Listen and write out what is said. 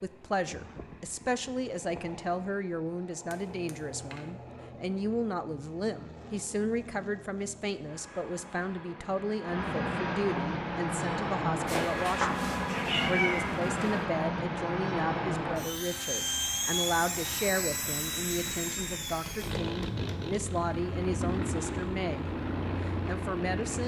with pleasure, especially as I can tell her your wound is not a dangerous one, and you will not lose a limb. He soon recovered from his faintness, but was found to be totally unfit for duty and sent to the hospital at Washington, where he was placed in a bed adjoining that of his brother Richard, and allowed to share with him in the attentions of Dr. King, Miss Lottie, and his own sister May. And for medicine,